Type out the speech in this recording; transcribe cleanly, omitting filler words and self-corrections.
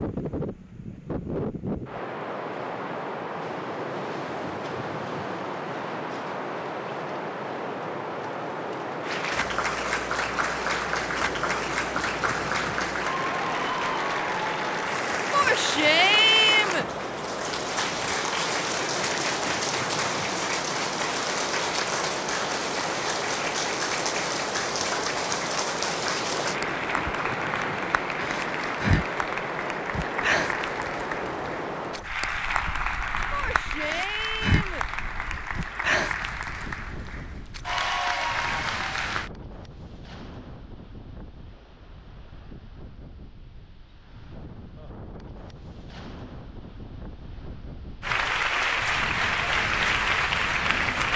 For shame! For shame!